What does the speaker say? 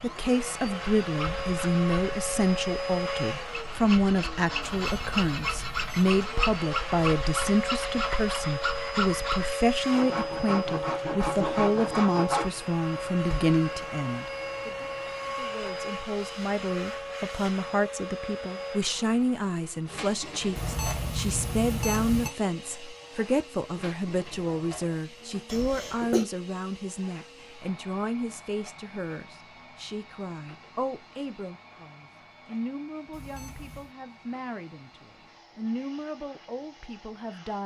The case of Gridley is in no essential altered from one of actual occurrence, made public by a disinterested person who was professionally acquainted with the whole of the monstrous wrong from beginning to end. The words imposed mightily upon the hearts of the people. With shining eyes and flushed cheeks, she sped down the fence, forgetful of her habitual reserve. She threw her arms around his neck, and drawing his face to hers, she cried, "Oh, Abram, innumerable young people have married into it. Innumerable old people have died.